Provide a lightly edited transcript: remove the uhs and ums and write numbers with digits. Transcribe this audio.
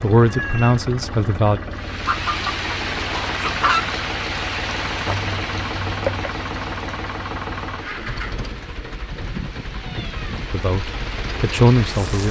The words it pronounces have the value. The vote had shown himself a real